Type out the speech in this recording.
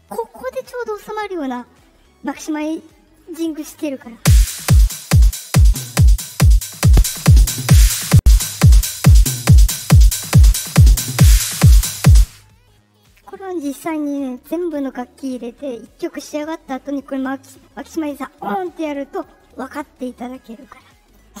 ここでちょうど収まるようなマキシマイジングしてるから。これは実際にね、全部の楽器入れて1曲仕上がった後にこれマキシマイザーオンってやると分かっていただけるから。